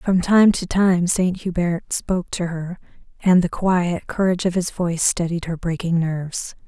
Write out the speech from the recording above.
From time to time, Saint Hubert spoke to her, and the quiet courage of his voice steadied her breaking nerves.